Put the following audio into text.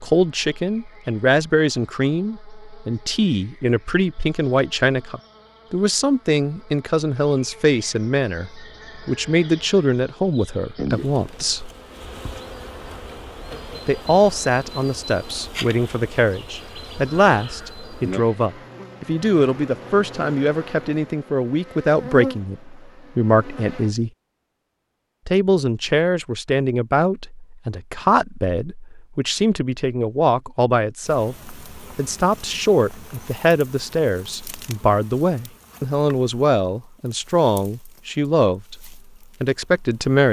cold chicken, and raspberries and cream, and tea in a pretty pink and white china cup. There was something in Cousin Helen's face and manner which made the children at home with her at once. They all sat on the steps, waiting for the carriage. At last, it drove up. "If you do, it'll be the first time you ever kept anything for a week without breaking it," remarked Aunt Izzie. Tables and chairs were standing about, and a cot bed, which seemed to be taking a walk all by itself, had stopped short at the head of the stairs and barred the way. Helen was well and strong, she loved, and expected to marry